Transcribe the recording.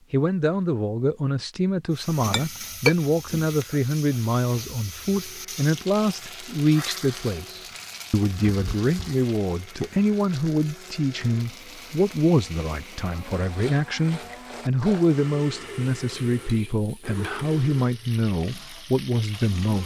He went down the Volga on a steamer to Samara, then walked another 300 miles on foot, and at last reached the place. He would give a great reward to anyone who would teach him what was the right time for every action, and who were the most necessary people, and how he might know what was the most